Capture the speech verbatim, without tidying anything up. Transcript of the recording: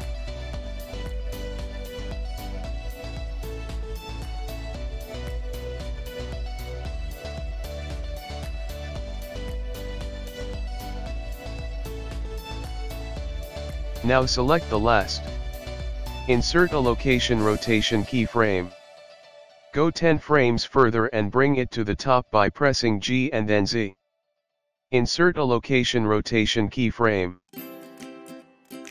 Now select the last. Insert a location rotation keyframe. Go ten frames further and bring it to the top by pressing G and then Z. Insert a location rotation keyframe.